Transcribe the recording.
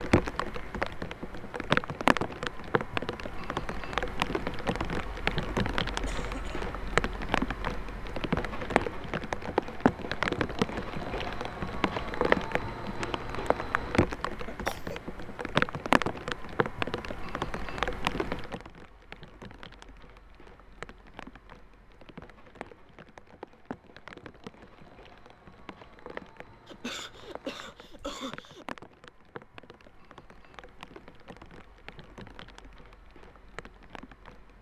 (no speech)